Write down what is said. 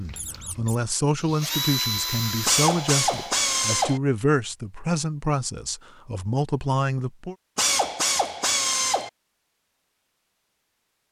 unless social institutions can be so adjusted as to reverse the present process of multiplying the